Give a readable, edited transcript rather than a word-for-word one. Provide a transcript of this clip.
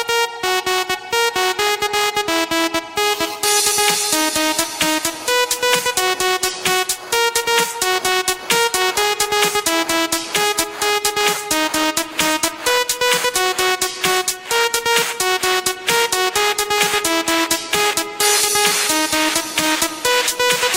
(no speech)